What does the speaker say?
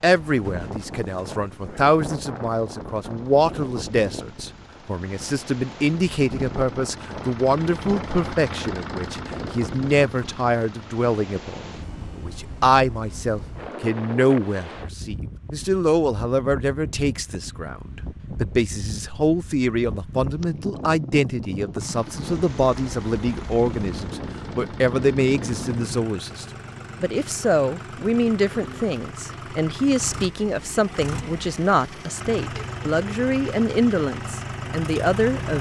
Everywhere, these canals run for thousands of miles across waterless deserts, forming a system and indicating a purpose, the wonderful perfection of which he is never tired of dwelling upon, which I myself can nowhere perceive. Mr. Lowell, however, never takes this ground, but bases his whole theory on the fundamental identity of the substance of the bodies of living organisms, wherever they may exist in the solar system. But if so, we mean different things, and he is speaking of something which is not a state, luxury and indolence, and the other a